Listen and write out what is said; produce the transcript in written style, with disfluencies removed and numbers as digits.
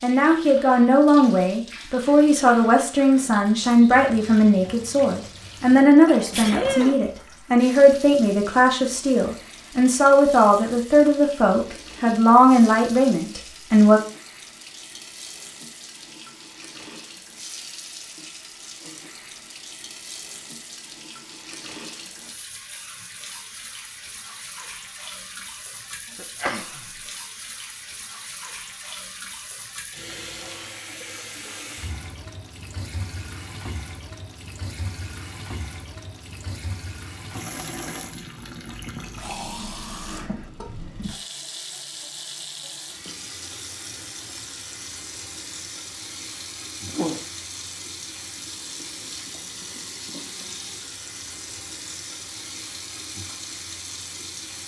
And now he had gone no long way before he saw the westering sun shine brightly from a naked sword, and then another sprang up to meet it, and he heard faintly the clash of steel, and saw withal that the third of the folk had long and light raiment, and was